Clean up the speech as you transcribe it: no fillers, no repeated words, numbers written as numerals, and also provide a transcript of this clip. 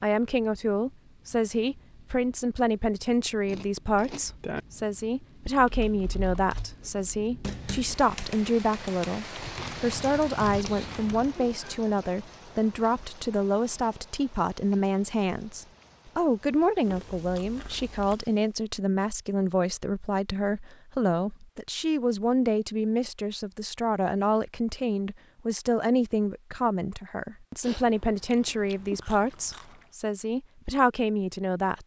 "I am King O'Toole," says he, "prince and plennypennytinchery of these parts," says he. "But how came ye to know that?" says he. She stopped and drew back a little. Her startled eyes went from one face to another, then dropped to the Lowestoft teapot in the man's hands. "Oh, good morning, Uncle William," she called, in answer to the masculine voice that replied to her "Hullo." That she was one day to be mistress of the Strata and all it contained was still anything but common to her. "Prince and plennypennytinchery of these parts," says he. "But how came ye to know that?"